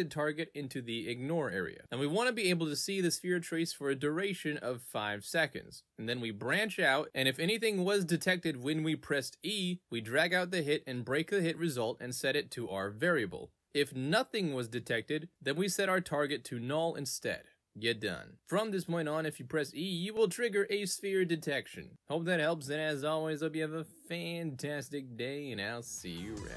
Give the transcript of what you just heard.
target into the ignore area. And we want to be able to see the sphere trace for a duration of 5 seconds. And then we branch out, and if anything was detected when we pressed E, we drag out the hit and break the hit result and set it to our variable. If nothing was detected, then we set our target to null instead. You're done. From this point on, if you press E, you will trigger a sphere detection. Hope that helps, and as always, hope you have a fantastic day, and I'll see you around.